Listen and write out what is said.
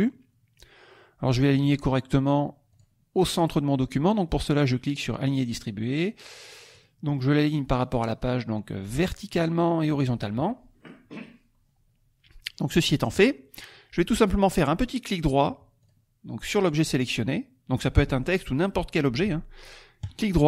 Alors je vais aligner correctement au centre de mon document. Donc pour cela, je clique sur aligner distribuer. Donc je l'aligne par rapport à la page, donc verticalement et horizontalement. Donc ceci étant fait, je vais tout simplement faire un petit clic droit donc sur l'objet sélectionné. Donc ça peut être un texte ou n'importe quel objet. Clic droit.